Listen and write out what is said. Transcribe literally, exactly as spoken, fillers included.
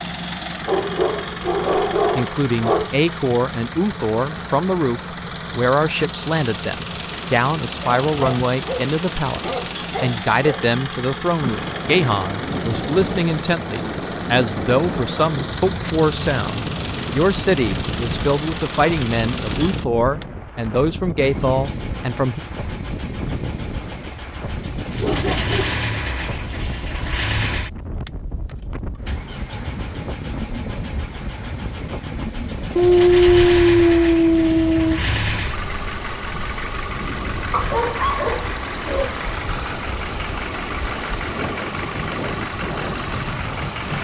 including Acor and Uthor from the roof, where our ships landed them, down a spiral runway into the palace, and guided them to the throne room. Gahan was listening intently, as though for some hoped-for sound. Your city was filled with the fighting men of Uthor, and those from Gathol, and from